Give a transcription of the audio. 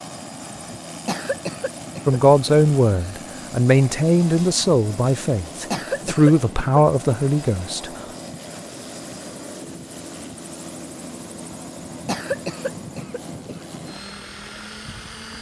from God's own word, and maintained in the soul by faith, through the power of the Holy Ghost.